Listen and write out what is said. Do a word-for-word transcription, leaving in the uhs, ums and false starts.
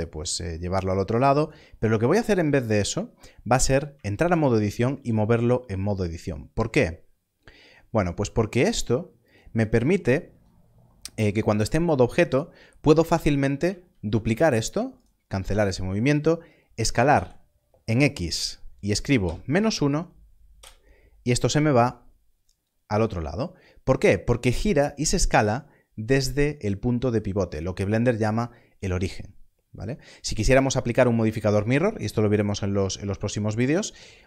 pues eh, llevarlo al otro lado, pero lo que voy a hacer en vez de eso va a ser entrar a modo edición y moverlo en modo edición. ¿Por qué? Bueno, pues porque esto me permite eh, que cuando esté en modo objeto puedo fácilmente duplicar esto, cancelar ese movimiento, escalar en X y escribo menos uno y esto se me va al otro lado. ¿Por qué? Porque gira y se escala desde el punto de pivote, lo que Blender llama el origen. ¿Vale? Si quisiéramos aplicar un modificador mirror, y esto lo veremos en los, en los próximos vídeos,